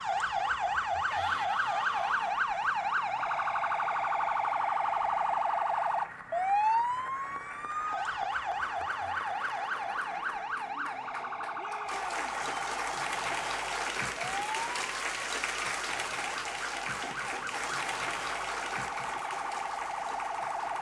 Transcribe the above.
(no speech)